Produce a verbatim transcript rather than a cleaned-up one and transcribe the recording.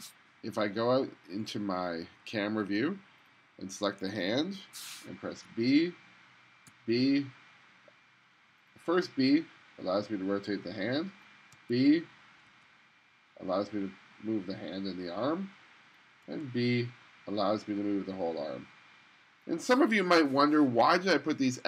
if I go out into my camera view and select the hand and press B, B, first B allows me to rotate the hand, B allows me to move the hand and the arm, and B allows me to move the whole arm. And some of you might wonder, why did I put these